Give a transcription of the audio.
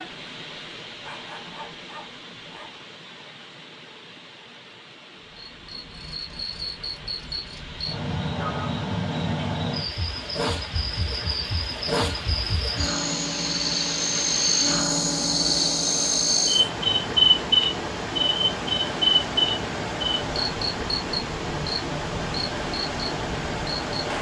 (no speech)